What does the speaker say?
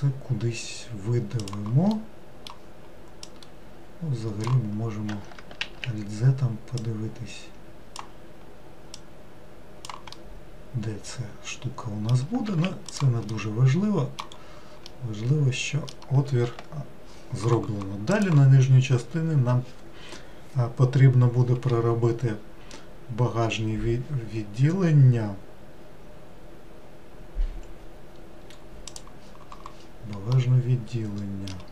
Так, кудись видалимо. Взагалі ми можемо Alt-Z подивитись, де ця штука у нас буде. Ну, це не дуже важливо. Важливо, що отвір зроблено. Далі на нижній частині нам потрібно буде проробити багажні відділення. Багажне відділення.